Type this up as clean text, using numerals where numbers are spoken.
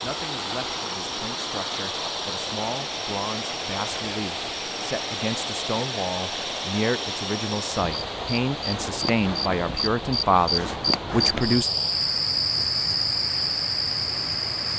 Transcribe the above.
Nothing is left of this quaint structure but a small bronze bas-relief set against a stone wall near its original site, pained and sustained by our Puritan fathers, which produced